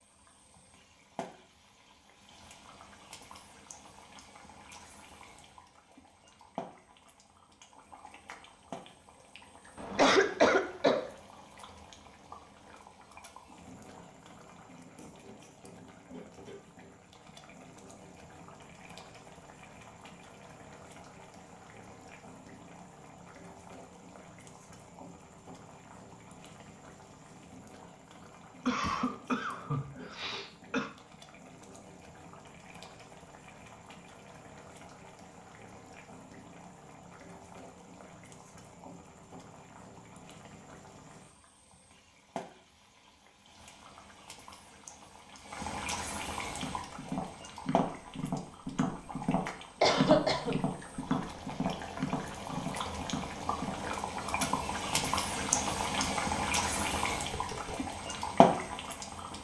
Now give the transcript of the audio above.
(no speech)